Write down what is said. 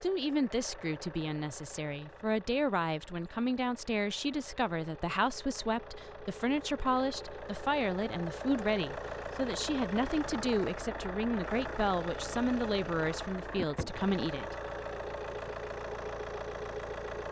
Soon even this grew to be unnecessary, for a day arrived when coming downstairs she discovered that the house was swept, the furniture polished, the fire lit, and the food ready, so that she had nothing to do except to ring the great bell which summoned the laborers from the fields to come and eat it.